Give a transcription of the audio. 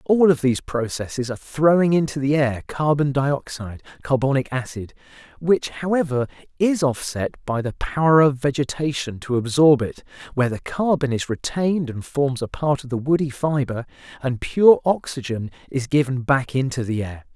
All of these processes are throwing into the air carbon dioxide, carbonic acid, which, however, is offset by the power of vegetation to absorb it, where the carbon is retained and forms a part of the woody fibre, and pure oxygen is given back into the air.